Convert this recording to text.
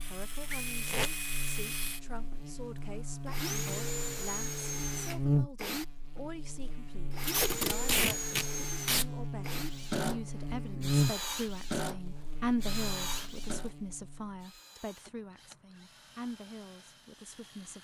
Oracle hanging safe, seat, trunk, sword case, black keyboard, lamps, silver moulding, all you see complete. The iron work was or better. Hughes had evidently sped through Axphain and the hills with the swiftness of fire.